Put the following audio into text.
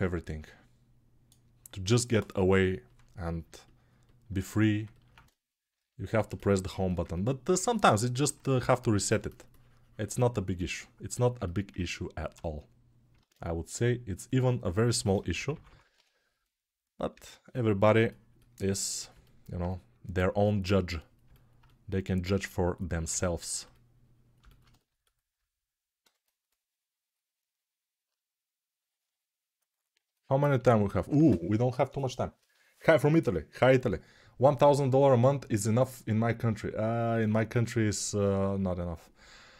everything. To just get away and be free, you have to press the home button. But sometimes you just have to reset it. It's not a big issue. It's not a big issue at all. I would say it's even a very small issue. But everybody is, you know, their own judge. They can judge for themselves. How many time we have? Ooh, we don't have too much time. Hi from Italy. Hi Italy. $1,000 a month is enough in my country. In my country is not enough.